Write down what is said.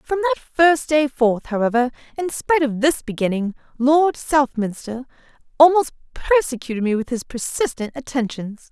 From that first day forth, however, in spite of this beginning, Lord Southminster almost persecuted me with his persistent attentions.